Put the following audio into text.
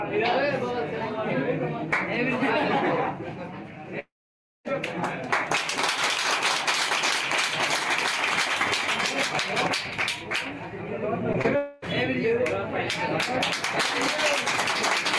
(no speech)